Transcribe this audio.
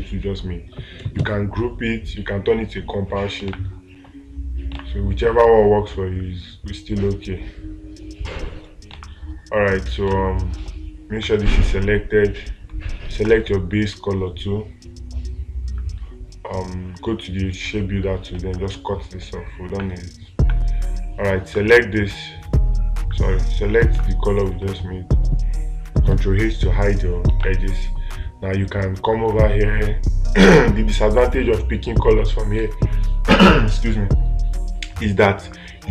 you just made. You can group it, you can turn it to a compound shape. So whichever one works for you is still okay. Alright, so make sure this is selected. Select your base color tool. Go to the shape builder tool, then just cut this off. We don't need it. Alright, select this. Select the color we just made. Ctrl H to hide your edges. Now you can come over here. The disadvantage of picking colors from here excuse me, is that